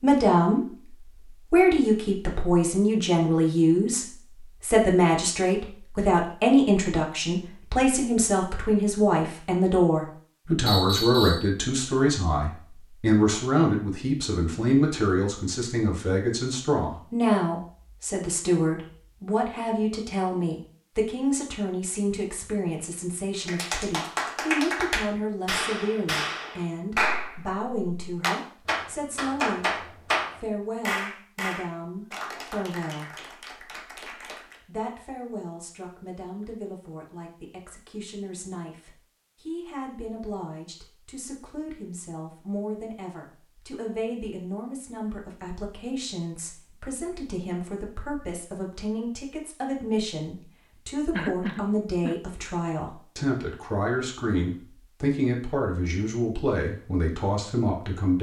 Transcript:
"Madame, where do you keep the poison you generally use?" said the magistrate, without any introduction, placing himself between his wife and the door. The towers were erected 2 stories high, and were surrounded with heaps of inflamed materials consisting of faggots and straw. "Now," said the steward, "what have you to tell me?" The king's attorney seemed to experience a sensation of pity. He looked upon her less severely, and, bowing to her, said slowly, "Farewell, Madame, farewell." That farewell struck Madame de Villefort like the executioner's knife. He had been obliged to seclude himself more than ever, to evade the enormous number of applications presented to him for the purpose of obtaining tickets of admission to the court on the day of trial. Attempt at cry or scream, thinking it part of his usual play when they tossed him up to come